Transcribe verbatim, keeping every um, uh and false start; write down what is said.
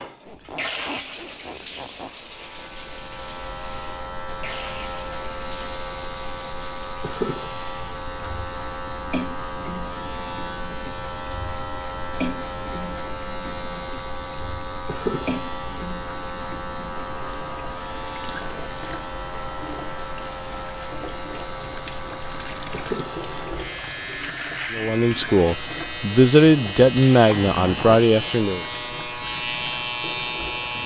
London School. Visited Detton Magna on Friday afternoon.